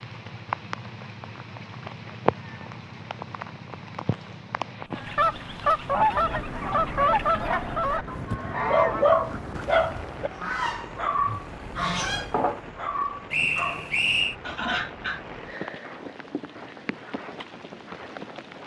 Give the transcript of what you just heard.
(no speech)